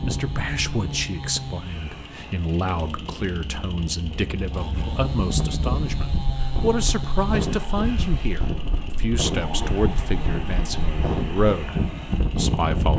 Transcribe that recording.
"Mr. Bashwood!" she exclaimed, in loud, clear tones indicative of the utmost astonishment. "What a surprise to find you here!" A few steps toward the figure advancing along the road. The spy followed